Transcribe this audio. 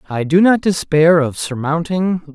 I do not despair of surmounting